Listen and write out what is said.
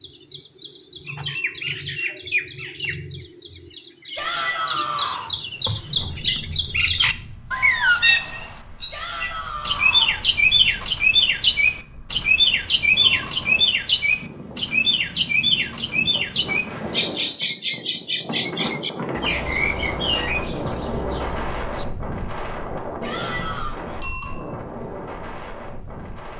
(no speech)